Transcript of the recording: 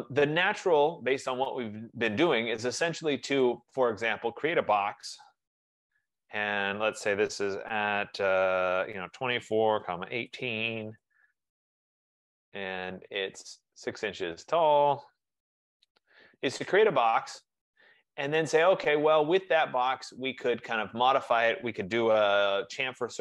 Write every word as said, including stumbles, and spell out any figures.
The natural, based on what we've been doing, is essentially to, for example, create a box. And let's say this is at, uh, you know, twenty-four comma eighteen. And it's six inches tall. Is to create a box and then say, okay, well, with that box, we could kind of modify it. We could do a chamfer